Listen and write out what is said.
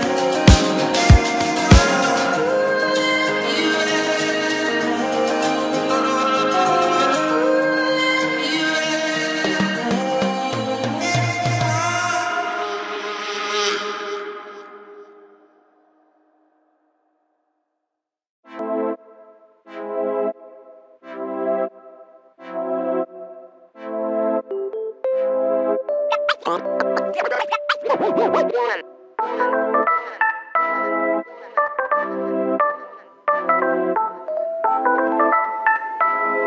(no speech)